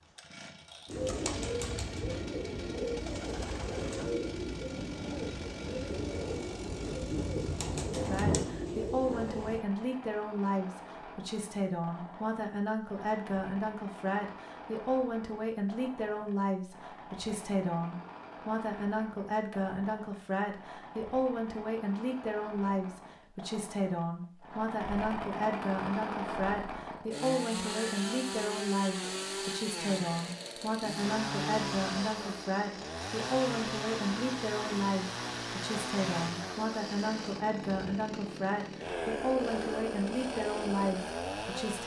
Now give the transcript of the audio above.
They all went away and lived their own lives, but she stayed on. Mother and Uncle Edgar and Uncle Fred, they all went away and lived their own lives, but she stayed on. Mother and Uncle Edgar and Uncle Fred, they all went away and lived their own lives, but she stayed on. Mother and Uncle Edgar and Uncle Fred, they all went away and lived their own lives, but she stayed on. Mother and Uncle Edgar and Uncle Fred, they all went away and lived their own lives, but she stayed on. Mother and Uncle Edgar and Uncle Fred, they all went away and lived their own lives, but she stayed on.